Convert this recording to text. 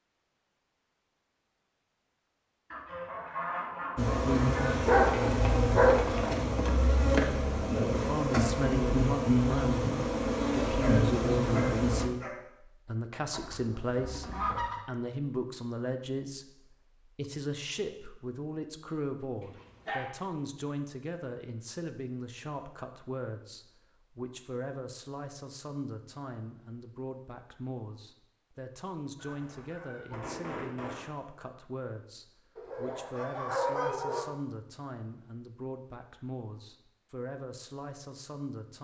Oh, the smelling rotten road. The pews are warm and greasy, and the cassocks in place, and the hymn books on the ledges. It is a ship with all its crew aboard, their tongues joined together in syllabing the sharp-cut words, which forever slice asunder time and the broad-backed moors. Their tongues joined together in syllabing the sharp-cut words, which forever slice asunder time and the broad-backed moors. Forever slice asunder time.